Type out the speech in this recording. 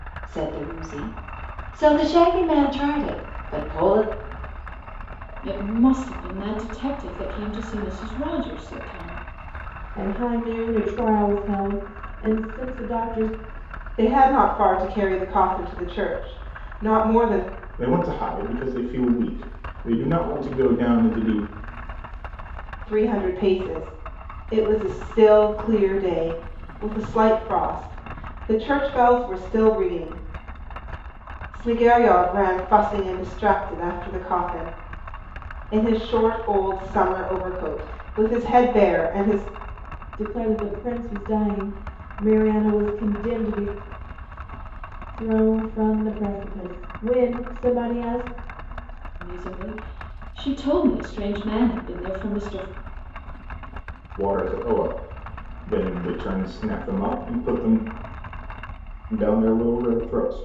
said the Woozy. So the Shaggy Man tried it, but pulled it. It must have been that detective that came to see Mrs. Rogers, said Tom. And high noon a trial was held, and since the doctors, they had not far to carry the coffin to the church. Not more than... They want to hide because they feel weak. They do not want to go down into the 300 paces. It was a still, clear day, with a slight frost. The church bells were still ringing. Snegaryod ran fussing and distracted after the coffin. In his short, old summer overcoat, with his head bare and his... declared that the prince was dying. Mariana was condemned to be thrown from the precipice. When, somebody asked, musically, she told me a strange man had been there from Mr. Waters at Oa. Then they turned and snapped them up and put them down their little red throats.